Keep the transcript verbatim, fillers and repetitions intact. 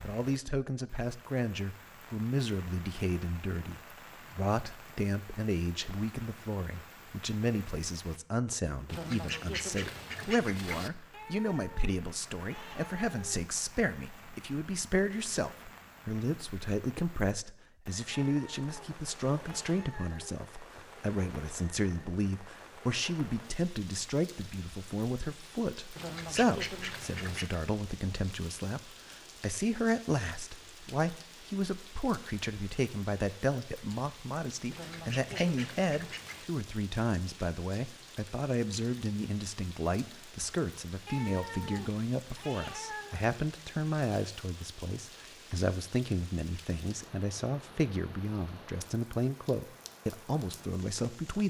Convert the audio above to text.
but all these tokens of past grandeur were miserably decayed and dirty. Rot, damp, and age had weakened the flooring, which in many places was unsound and even unsafe. Whoever you are, you know my pitiable story, and for heaven's sake spare me, if you would be spared yourself. Her lips were tightly compressed, as if she knew that she must keep a strong constraint upon herself. I write what I sincerely believe, or she would be tempted to strike the beautiful form with her foot. So, said Rosa Dartle with a contemptuous laugh, I see her at last. Why, he was a poor creature to be taken by that delicate mock modesty and that hanging head. Two or three times, by the way, I thought I observed in the indistinct light the skirts of a female figure going up before us. I happened to turn my eyes toward this place, as I was thinking of many things, and I saw a figure beyond, dressed in a plain cloak. I had almost thrown myself between